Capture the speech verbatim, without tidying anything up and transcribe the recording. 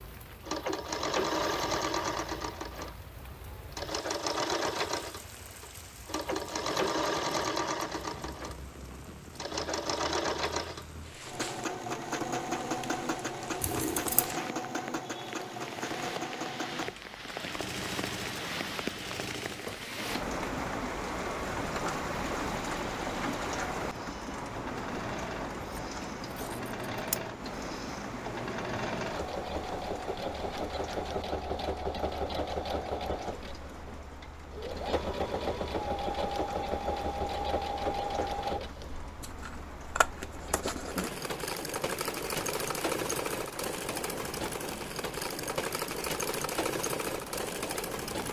(no speech)